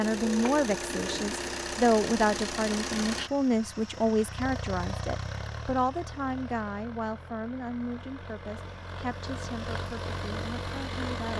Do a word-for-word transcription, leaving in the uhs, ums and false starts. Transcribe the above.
manner been more vexatious, though without departing from the coolness which always characterized it. But all the time Guy, while firm and unmoved in purpose, kept his temper perfectly and apparently without